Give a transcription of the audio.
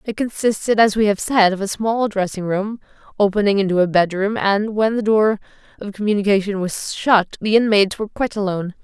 It consisted, as we have said, of a small dressing room opening into a bedroom, and when the door of communication was shut, the inmates were quite alone.